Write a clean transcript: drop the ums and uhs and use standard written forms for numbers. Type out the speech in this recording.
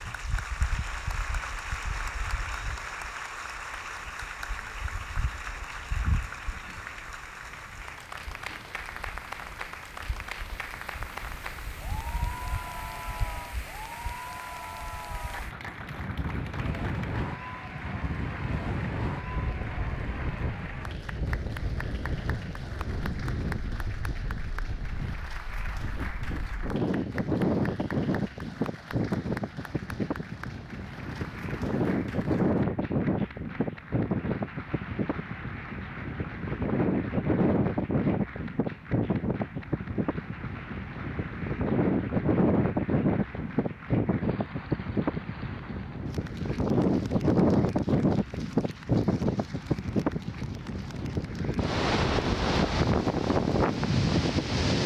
(no speech)